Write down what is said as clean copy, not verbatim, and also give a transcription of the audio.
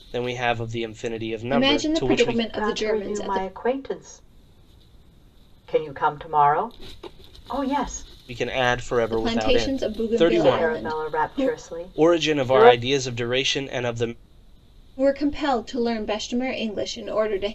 than we have of the infinity of number. Imagine the predicament of the Germans at my acquaintance. Can you come tomorrow? Oh, yes. We can add forever without end. 31. Origin of our ideas of duration and of the... We're compelled to learn Bessemer English in order to